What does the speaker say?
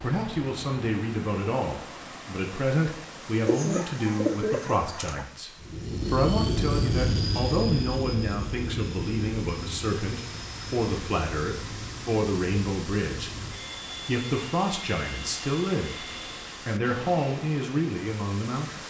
Perhaps you will someday read about it all, but at present we have only to do with the frost giants. For I want to tell you that although no one now thinks of believing about the serpent, or the flat earth, or the rainbow bridge, yet the frost giants still live, and their home is really among the mountains.